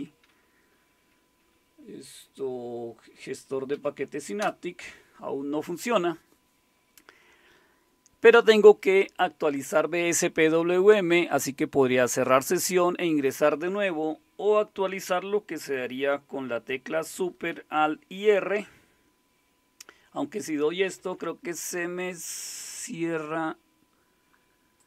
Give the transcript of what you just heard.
gestor de paquetes Synaptic aún no funciona, pero tengo que actualizar BSPWM, así que podría cerrar sesión e ingresar de nuevo, o actualizar lo que se daría con la tecla Super Alt y R, aunque si doy esto creo que se me cierra